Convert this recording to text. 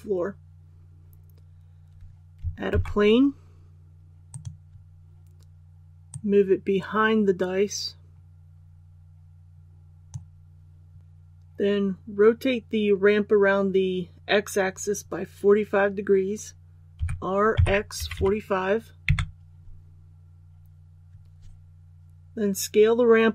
floor. Add a plane. Move it behind the dice. Then rotate the ramp around the x-axis by 45 degrees. RX 45. Then scale the ramp